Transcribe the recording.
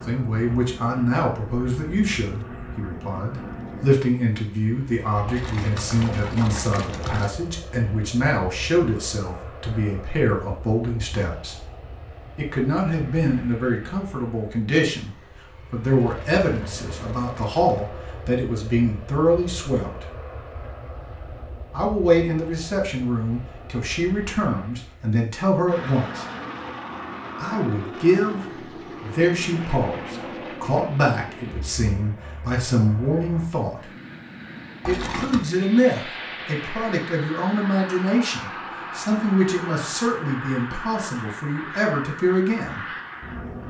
"Same way which I now propose that you should," he replied, lifting into view the object we had seen at one side of the passage, and which now showed itself to be a pair of folding steps. It could not have been in a very comfortable condition, but there were evidences about the hall that it was being thoroughly swept. "I will wait in the reception room till she returns, and then tell her at once. I would give..." There she paused, caught back, it would seem, by some warning thought. "It proves it a myth, a product of your own imagination, something which it must certainly be impossible for you ever to fear again."